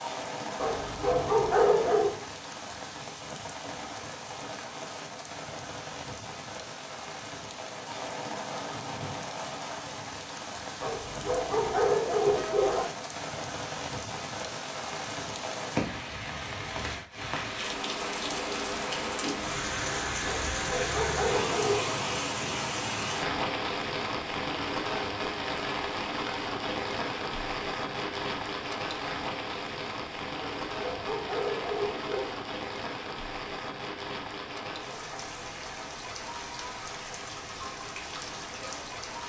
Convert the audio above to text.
(no speech)